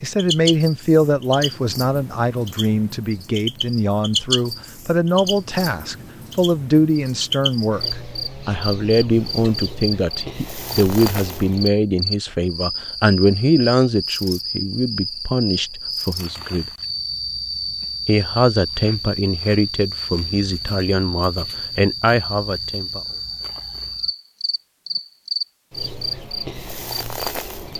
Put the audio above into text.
He said it made him feel that life was not an idle dream to be gaped and yawned through, but a noble task, full of duty and stern work. I have led him on to think that the will has been made in his favor, and when he learns the truth, he will be punished for his greed. He has a temper inherited from his Italian mother, and I have a temper.